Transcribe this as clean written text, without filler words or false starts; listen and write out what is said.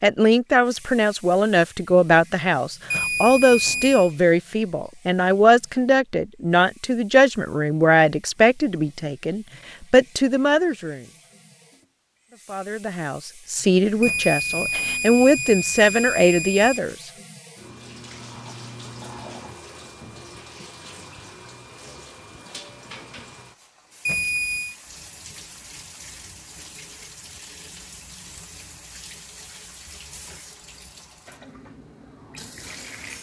At length I was pronounced well enough to go about the house, although still very feeble, and I was conducted, not to the judgment room where I had expected to be taken, but to the mother's room. The father of the house, seated with Chessel, and with them 7 or 8 of the others.